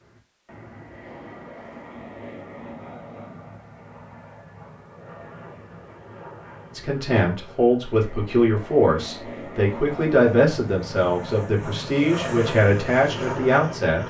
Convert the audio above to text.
Since contempt holds with peculiar force, they quickly divested themselves of the prestige which had attached at the outset